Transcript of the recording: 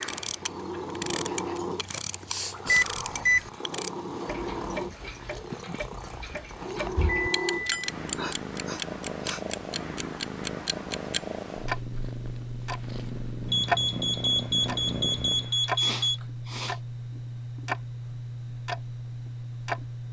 (no speech)